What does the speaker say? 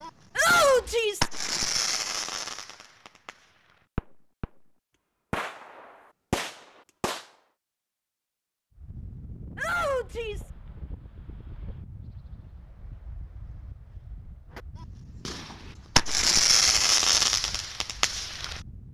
Oh, jeez! Oh, jeez!